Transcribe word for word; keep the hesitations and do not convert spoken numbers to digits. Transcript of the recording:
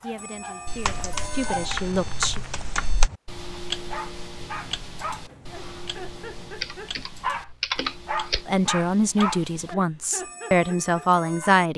He evidently feared that, stupid as she looked, she... enter on his new duties at once. Spared himself all anxiety.